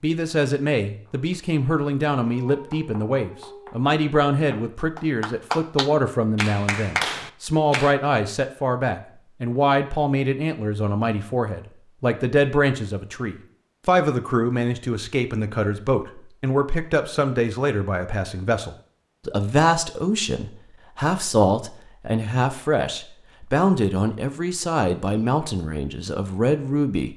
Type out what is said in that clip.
Be this as it may, the beast came hurtling down on me lip deep in the waves, a mighty brown head with pricked ears that flicked the water from them now and then, small bright eyes set far back, and wide palmated antlers on a mighty forehead, like the dead branches of a tree. 5 of the crew managed to escape in the cutter's boat, and were picked up some days later by a passing vessel. A vast ocean, half salt and half fresh, bounded on every side by mountain ranges of red ruby